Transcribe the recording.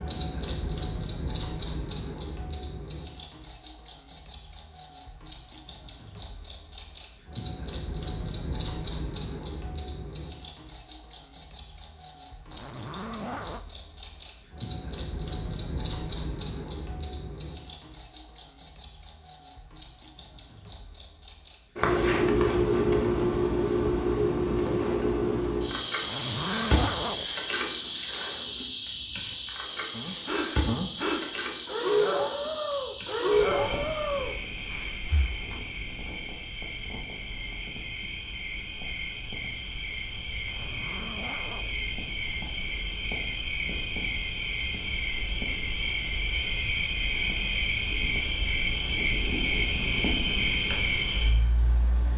(no speech)